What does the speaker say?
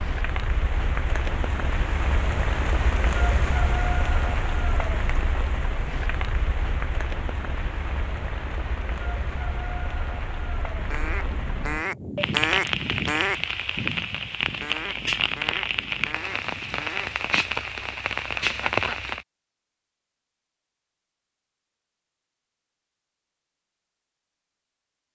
(no speech)